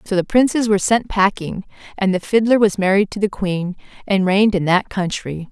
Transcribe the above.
So the princes were sent packing, and the fiddler was married to the queen and reigned in that country.